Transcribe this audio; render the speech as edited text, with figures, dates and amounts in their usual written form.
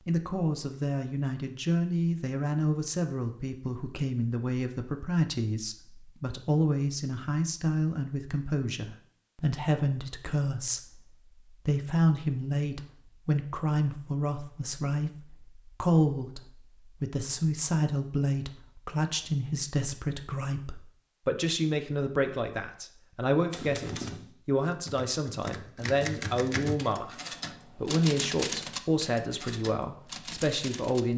In the course of their united journey they ran over several people who came in the way of the proprieties, but always in a high style and with composure. And heaven did curse. They found him laid, when crime for wrath was rife, cold, with the suicidal blade clutched in his desperate gripe. But just you make another break like that, and I won't forget it. You will have to die sometime, and then, oh mama. But 1 year's short, horsehair does pretty well, especially for old Indians.